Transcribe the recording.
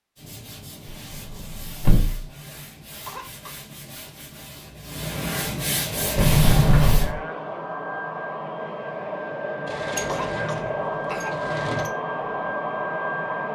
(no speech)